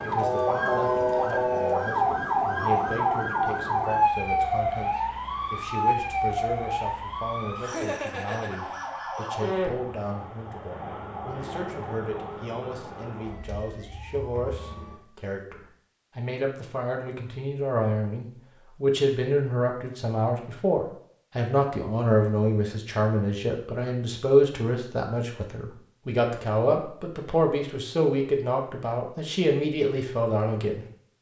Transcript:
because he had begged her to take some drops of its contents if she wished to preserve herself from falling victim to the malady which had pulled down Winterbourne. In the search for the verdict he almost envied Giles's chivalrous character. I made up the fire, and we continued our ironing, which had been interrupted some hours before. I have not the honour of knowing Mrs. Charman as yet, but I am disposed to risk that much with her. We got the cow up, but the poor beast was so weak and knocked about that she immediately fell down again.